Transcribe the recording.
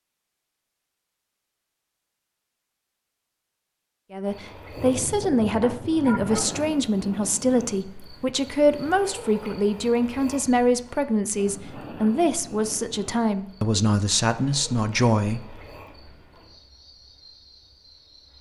Together, they suddenly had a feeling of estrangement and hostility, which occurred most frequently during Countess Mary's pregnancies, and this was such a time. There was neither sadness nor joy.